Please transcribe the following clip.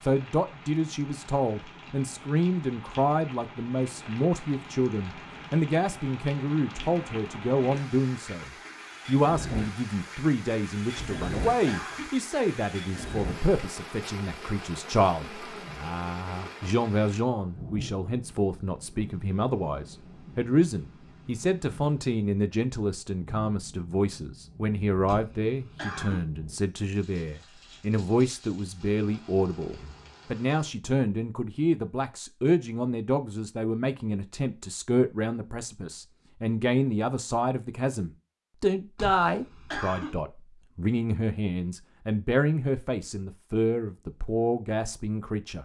So Dot did as she was told, and screamed and cried like the most naughty of children, and the gasping kangaroo told her to go on doing so. You ask me to give you 3 days in which to run away. You say that it is for the purpose of fetching that creature's child. Ah, Jean Valjean, we shall henceforth not speak of him otherwise, had risen. He said to Fantine in the gentlest and calmest of voices. When he arrived there, he turned and said to Javert, in a voice that was barely audible. But now she turned and could hear the blacks urging on their dogs as they were making an attempt to skirt round the precipice and gain the other side of the chasm. "Don't die!" cried Dot, wringing her hands and burying her face in the fur of the poor gasping creature.